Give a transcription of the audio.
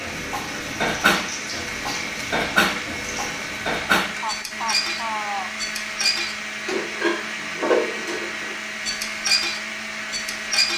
(no speech)